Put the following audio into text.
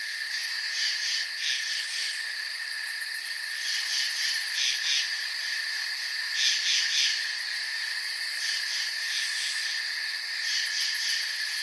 (no speech)